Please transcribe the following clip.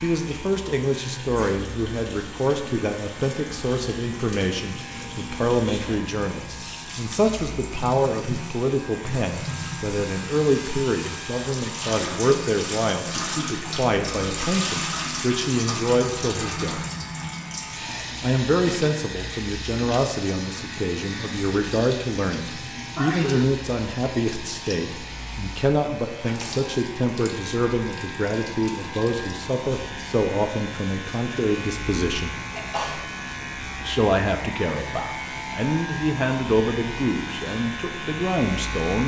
He was the first English historian who had recourse to that authentic source of information, the parliamentary journals. And such was the power of his political pen that at an early period government thought it worth their while to keep it quiet by a pension, which he enjoyed till his death. I am very sensible from your generosity on this occasion of your regard to learning, even in its unhappiest state, and cannot but think such a temper deserving of the gratitude of those who suffer so often from a contrary disposition. So I have to carry back. And he handed over the goose and took the grindstone